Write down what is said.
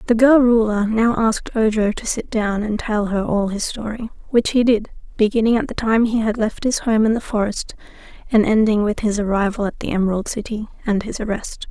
The girl ruler now asked Ojo to sit down and tell her all his story, which he did, beginning at the time he had left his home in the forest and ending with his arrival at the Emerald City and his arrest.